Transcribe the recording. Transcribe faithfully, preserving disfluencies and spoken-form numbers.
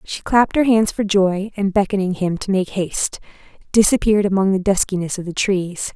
She clapped her hands for joy and, beckoning him to make haste, disappeared among the duskiness of the trees.